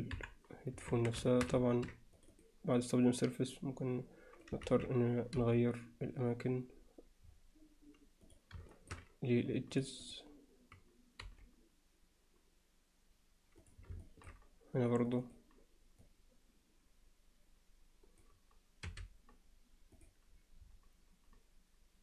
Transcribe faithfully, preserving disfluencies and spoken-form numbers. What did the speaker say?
الهيدفون نفسها. طبعا بعد استخدام سيرفس ممكن نضطر ان نغير الاماكن للإدجز. هنا برضو